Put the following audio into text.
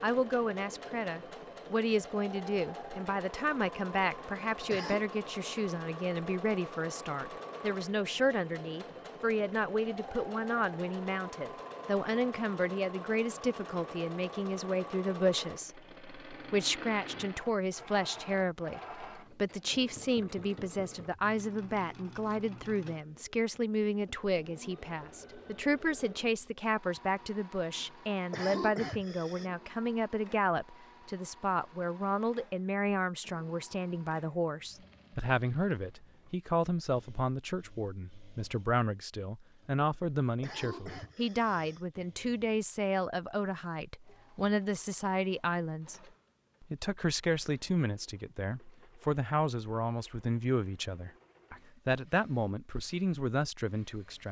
I will go and ask Greta what he is going to do, and by the time I come back, perhaps you had better get your shoes on again and be ready for a start. There was no shirt underneath, for he had not waited to put one on when he mounted. Though unencumbered, he had the greatest difficulty in making his way through the bushes, which scratched and tore his flesh terribly. But the chief seemed to be possessed of the eyes of a bat and glided through them, scarcely moving a twig as he passed. The troopers had chased the Kaffirs back to the bush and, led by the Fingo, were now coming up at a gallop to the spot where Ronald and Mary Armstrong were standing by the horse. But having heard of it, he called himself upon the churchwarden, Mr. Brownrigg still, and offered the money cheerfully. He died within 2 days' sail of Otaheite, one of the Society Islands. It took her scarcely 2 minutes to get there, for the houses were almost within view of each other. That at that moment proceedings were thus driven to extremity.